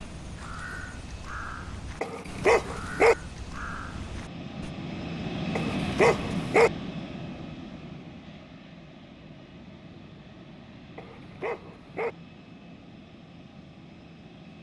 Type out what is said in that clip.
(no speech)